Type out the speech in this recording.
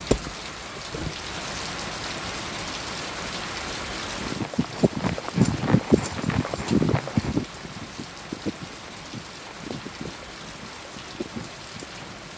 (no speech)